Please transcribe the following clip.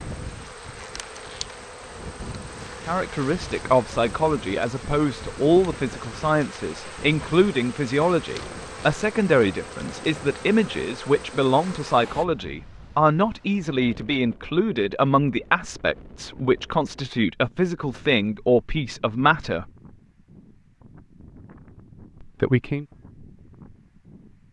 Characteristic of psychology as opposed to all the physical sciences, including physiology. A secondary difference is that images which belong to psychology are not easily to be included among the aspects which constitute a physical thing or piece of matter. That we came